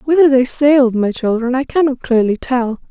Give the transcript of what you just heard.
Whither they sailed, my children, I cannot clearly tell,